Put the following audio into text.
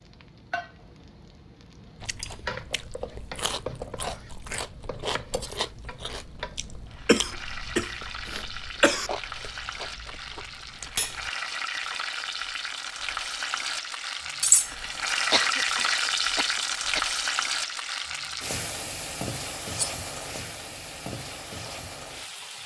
(no speech)